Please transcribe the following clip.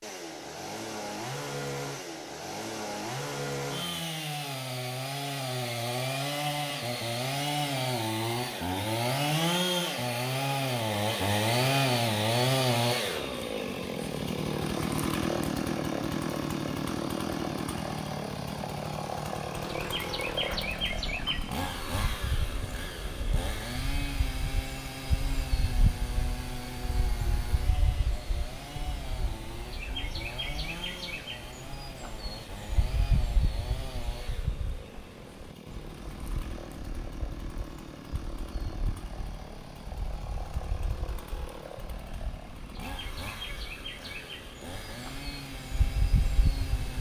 (no speech)